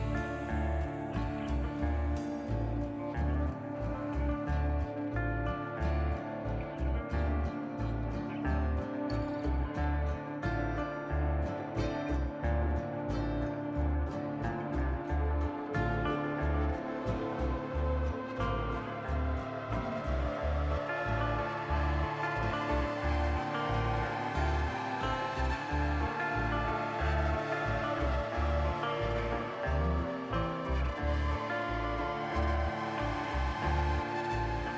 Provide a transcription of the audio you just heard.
(no speech)